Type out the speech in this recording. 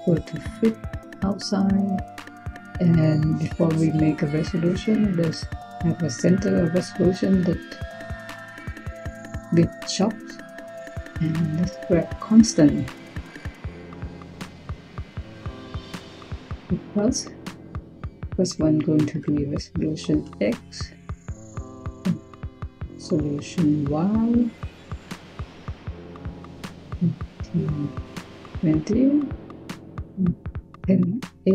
put the feet outside, and before we make a resolution, let's have a center of resolution that bit chopped, and let's grab constant equals, first one going to be resolution x, solution y, 20, 10